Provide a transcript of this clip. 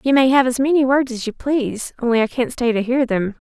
You may have as many words as you please, only I can't stay to hear them.